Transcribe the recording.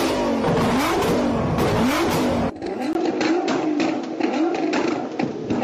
(no speech)